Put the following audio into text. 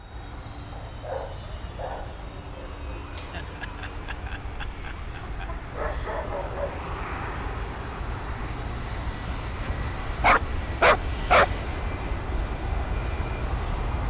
(no speech)